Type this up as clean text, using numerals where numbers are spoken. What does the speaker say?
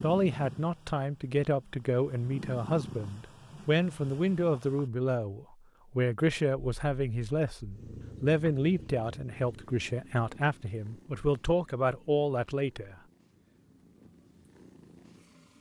Dolly had not time to get up to go and meet her husband, when from the window of the room below, where Grisha was having his lesson, Levin leaped out and helped Grisha out after him, but we'll talk about all that later.